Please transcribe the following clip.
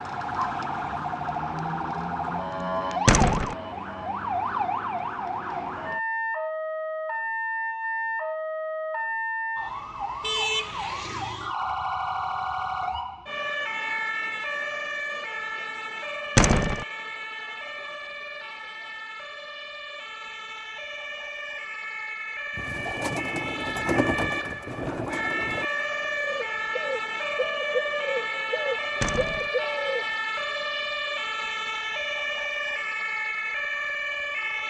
(no speech)